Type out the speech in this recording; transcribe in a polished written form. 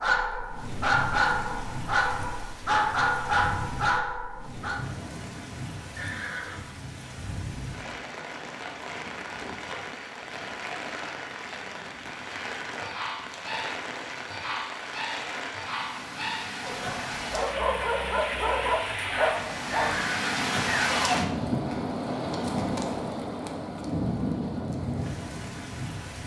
(no speech)